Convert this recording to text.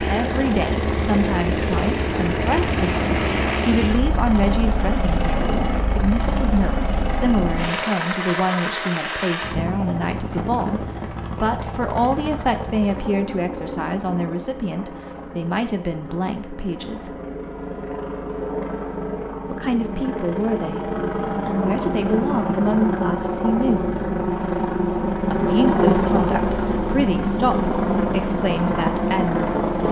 Every day, sometimes twice and thrice a day, he would leave on Reggie's dressing table significant notes, similar in tone to the one which he had placed there on the night of the ball, but for all the effect they appeared to exercise on their recipient, they might have been blank pages. What kind of people were they, and where did they belong among the classes he knew? "Means this conduct? Prithee, stop!" exclaimed that admirable